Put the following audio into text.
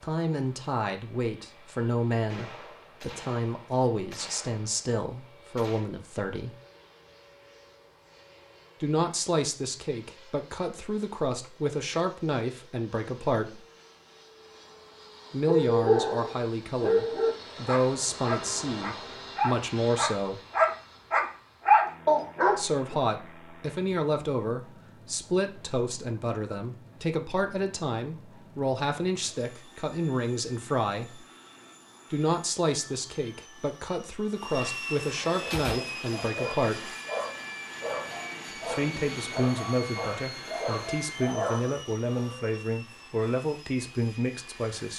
Time and tide wait for no man, but time always stands still for a woman of 30. Do not slice this cake, but cut through the crust with a sharp knife and break apart. Mill yarns are highly colored, those spun at sea, much more so. Serve hot. If any are left over, split, toast, and butter them. Take a part at a time, roll ½ an inch thick, cut in rings, and fry. Do not slice this cake, but cut through the crust with a sharp knife and break apart. 3 tablespoons of melted butter and a teaspoon of vanilla or lemon flavoring or a level teaspoon of mixed spices.